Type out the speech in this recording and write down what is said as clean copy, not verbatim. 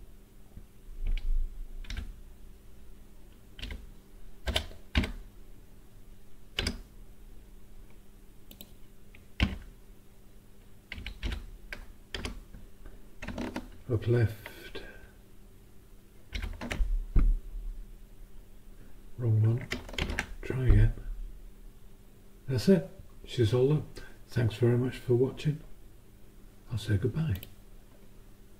Up left, wrong one, try again. That's it, she's all up. Thanks very much for watching. I'll say goodbye.